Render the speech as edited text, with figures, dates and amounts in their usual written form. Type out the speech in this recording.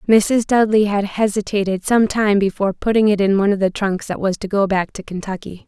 Mrs. Dudley had hesitated some time before putting it in one of the trunks that was to go back to Kentucky.